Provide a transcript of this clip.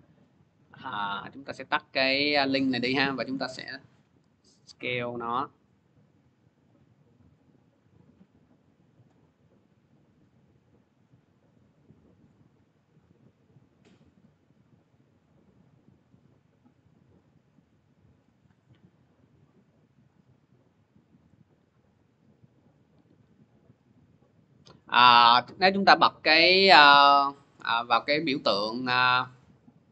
chúng ta sẽ tắt cái link này đi ha, và chúng ta sẽ scale nó. Nếu chúng ta bật cái vào cái biểu tượng